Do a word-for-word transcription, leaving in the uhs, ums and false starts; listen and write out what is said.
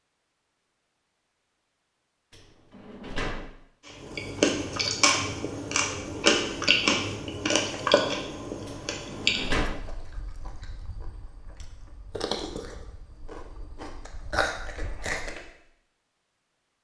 (no speech)